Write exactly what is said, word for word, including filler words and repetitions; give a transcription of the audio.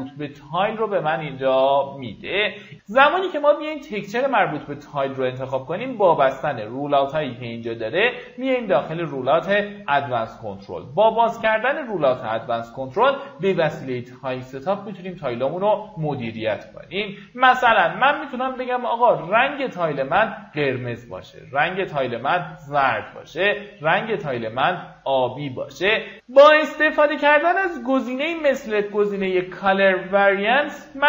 به تایل رو به من اینجا میده. زمانی که ما بیایم تکسچر مربوط به تایل رو انتخاب کنیم، با بستن رول اوت هایی که اینجا داره میایم داخل رول اوت ادوانس کنترل. با باز کردن رول اوت ادوانس کنترل به وسیله تایل ستاپ میتونیم تایلمون رو مدیریت کنیم. مثلا من میتونم بگم آقا رنگ تایل من قرمز باشه، رنگ تایل من زرد باشه، رنگ تایل من آبی باشه. با استفاده کردن از گزینه مثل گزینه کالر واریانس